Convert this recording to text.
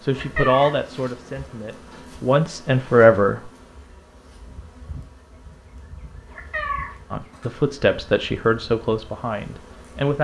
So she put all that sort of sentiment once and forever on the footsteps that she heard so close behind, and without